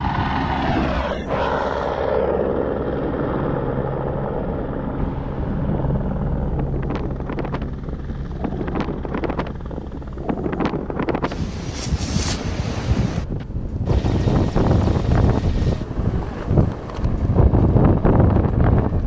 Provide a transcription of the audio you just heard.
(no speech)